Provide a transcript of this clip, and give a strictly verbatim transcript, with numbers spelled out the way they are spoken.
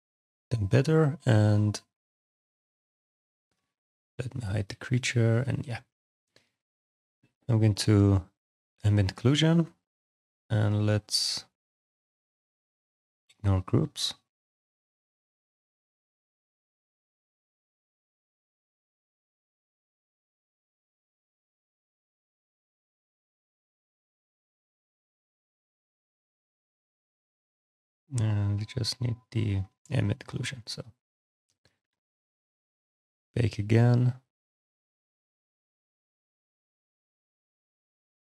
then better. And let me hide the creature, and yeah. I'm going to ambient occlusion, and let's ignore groups. And we just need the ambient occlusion. So bake again.